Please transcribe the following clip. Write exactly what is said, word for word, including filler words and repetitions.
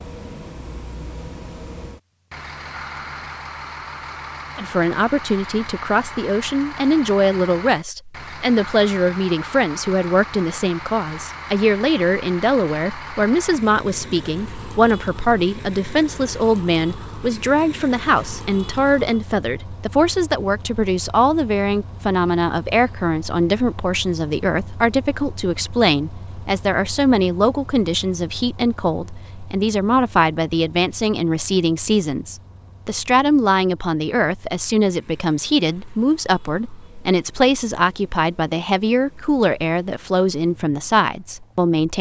And for an opportunity to cross the ocean and enjoy a little rest, and the pleasure of meeting friends who had worked in the same cause. A year later, in Delaware, where Missus Mott was speaking, one of her party, a defenseless old man, was dragged from the house and tarred and feathered. The forces that work to produce all the varying phenomena of air currents on different portions of the Earth are difficult to explain, as there are so many local conditions of heat and cold, and these are modified by the advancing and receding seasons. The stratum lying upon the Earth, as soon as it becomes heated, moves upward, and its place is occupied by the heavier, cooler air that flows in from the sides, while maintaining